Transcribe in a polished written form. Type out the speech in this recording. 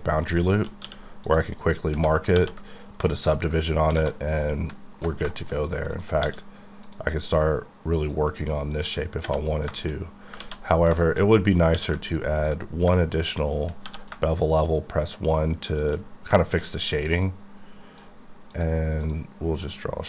boundary loop where I can quickly mark it, put a subdivision on it, and we're good to go there. In fact, I could start really working on this shape if I wanted to. However, it would be nicer to add one additional bevel level, press 1 to kind of fix the shading, and we'll just draw